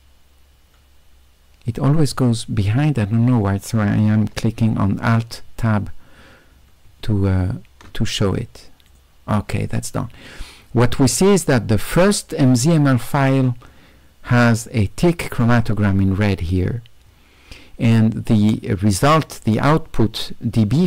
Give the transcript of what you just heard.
It always goes behind. I don't know why, so I am clicking on Alt Tab to show it. Okay, that's done. What we see is that the first MZML file has a tick chromatogram in red here, and the result, the output DB